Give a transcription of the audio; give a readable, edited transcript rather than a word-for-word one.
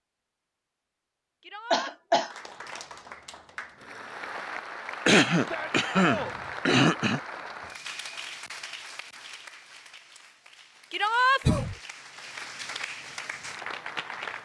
Get off! Get off!